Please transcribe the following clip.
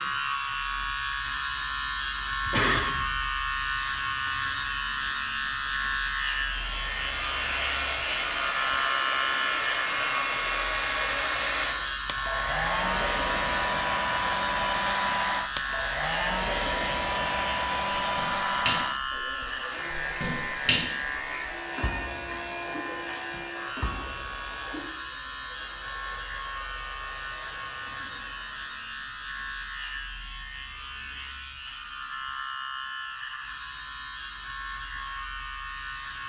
(no speech)